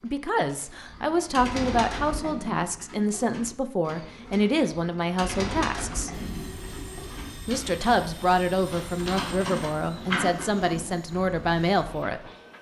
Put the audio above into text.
Because I was talking about household tasks in the sentence before, and it is one of my household tasks. Mr. Tubbs brought it over from North Riverboro and said somebody sent an order by mail for it.